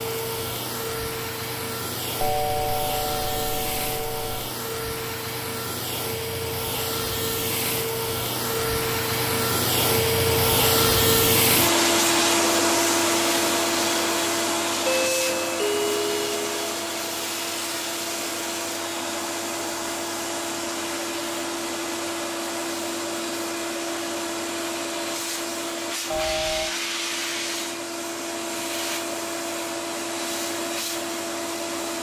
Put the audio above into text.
(no speech)